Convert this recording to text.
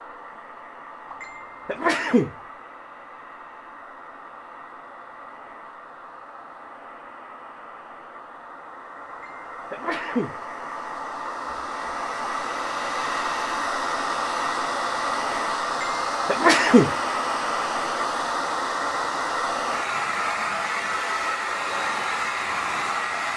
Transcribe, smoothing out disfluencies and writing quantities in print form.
(no speech)